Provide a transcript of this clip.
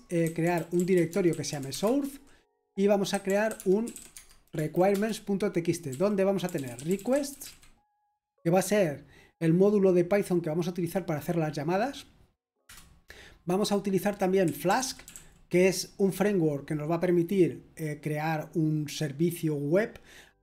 crear un directorio que se llame source y vamos a crear un requirements.txt donde vamos a tener requests, que va a ser el módulo de Python que vamos a utilizar para hacer las llamadas. Vamos a utilizar también Flask, que es un framework que nos va a permitir crear un servicio web